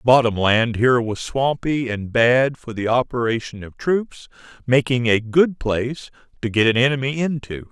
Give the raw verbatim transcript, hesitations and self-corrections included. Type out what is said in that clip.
Bottom land here was swampy and bad for the operation of troops, making a good place to get an enemy into.